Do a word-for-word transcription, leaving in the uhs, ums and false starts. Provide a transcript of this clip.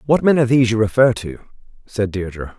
"What men are these you refer to?" said Deirdre.